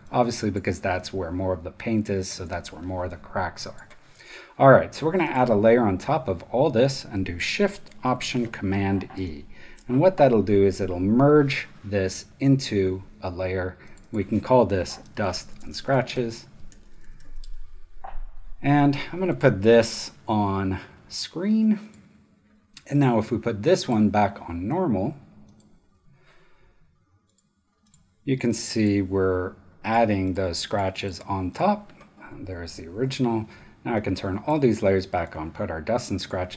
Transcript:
obviously because that's where more of the paint is, so that's where more of the cracks are. All right, so we're going to add a layer on top of all this and do Shift-Option-Command-E. And what that'll do is it'll merge this into a layer. We can call this Dust and Scratches. And I'm going to put this on Screen. And now if we put this one back on Normal, you can see we're adding those scratches on top. There's the original. Now I can turn all these layers back on, put our Dust and Scratches